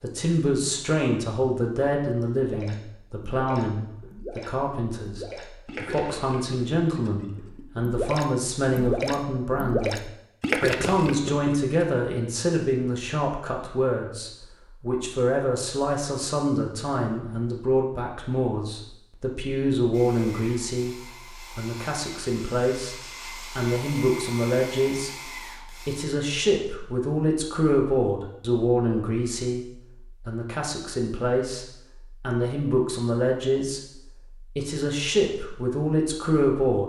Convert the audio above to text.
The timbers strain to hold the dead and the living, the ploughmen, the carpenters, the fox-hunting gentlemen, and the farmers smelling of mud and brandy. Their tongues join together in syllabing the sharp-cut words, which forever slice asunder time and the broad-backed moors. The pews are worn and greasy, and the cassocks in place, and the hymn books on the ledges. It is a ship with all its crew aboard, are worn and greasy, and the cassocks in place, and the hymn books on the ledges. It is a ship with all its crew aboard.